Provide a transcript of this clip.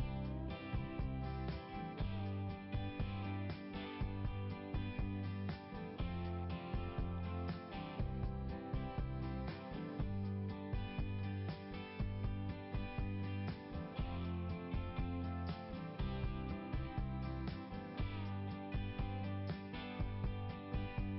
(no speech)